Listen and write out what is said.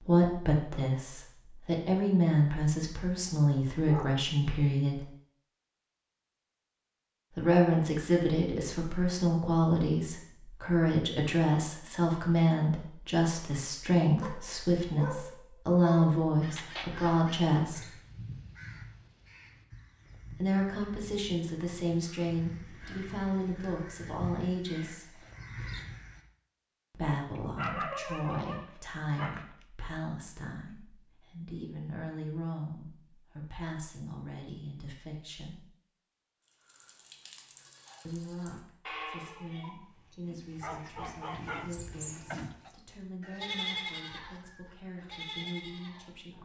What but this, that every man passes personally through a Grecian period. The reverence exhibited is for personal qualities, courage, address, self-command, justice, strength, swiftness, a loud voice, a broad chest. And there are compositions of the same strain to be found in the books of all ages. Babylon, Troy, Tyre, Palestine, and even early Rome are passing already into fiction. Living Rock, says Heron in his researches on the Ethiopians, determined very naturally the principal character of the Nubian Egyptian